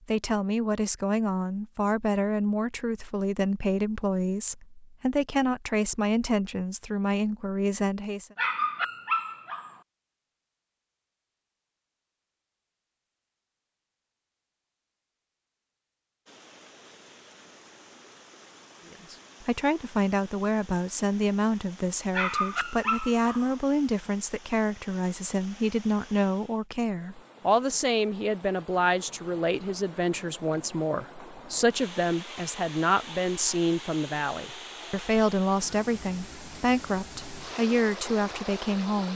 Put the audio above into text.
They tell me what is going on, far better and more truthfully than paid employees, and they cannot trace my intentions through my inquiries and hasten. I tried to find out the whereabouts and the amount of this heritage, but with the admirable indifference that characterizes him, he did not know or care. All the same, he had been obliged to relate his adventures once more, such of them as had not been seen from the valley. They failed and lost everything, bankrupt, a year or two after they came home.